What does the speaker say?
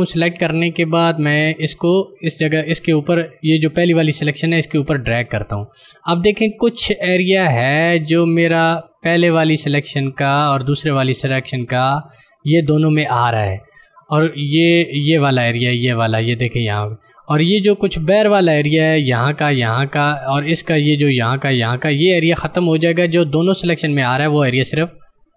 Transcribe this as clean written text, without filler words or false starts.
Select करने के बाद मैं इसको इस जगह इसके ऊपर ये जो पहली वाली सिलेक्शन है इसके ऊपर ड्रैग करता हूँ। अब देखें कुछ एरिया है जो मेरा पहले वाली सिलेक्शन का और दूसरे वाली सिलेक्शन का ये दोनों में आ रहा है, और ये वाला एरिया ये वाला ये देखें यहाँ, और ये जो कुछ बैर वाला एरिया है यहाँ का और इसका ये जो यहाँ का ये एरिया ख़त्म हो जाएगा। जो दोनों सिलेक्शन में आ रहा है वो एरिया सिर्फ